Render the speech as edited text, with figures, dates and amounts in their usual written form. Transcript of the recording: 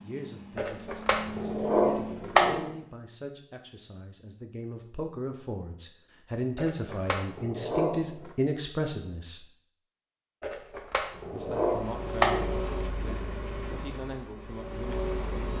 Years of business experience mitigated only by such exercise as the game of poker affords had intensified an instinctive inexpressiveness. He's left a mock crown, but even unable to mock the